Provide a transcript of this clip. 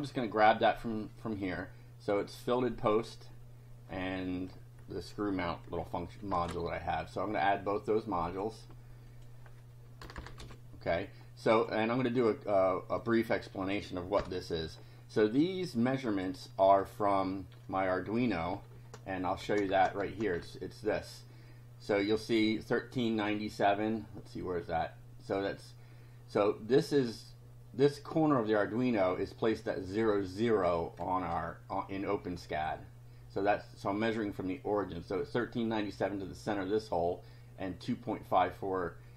I'm just going to grab that from here. So it's filled post and the screw mount little function module that I have. So I'm going to add both those modules. Okay. So, and I'm going to do a brief explanation of what this is. So these measurements are from my Arduino, and I'll show you that right here. It's this. So you'll see 1397. Let's see, where's that? So this corner of the Arduino is placed at 0, 0 in OpenSCAD. So I'm measuring from the origin. So it's 1397 to the center of this hole and 2.54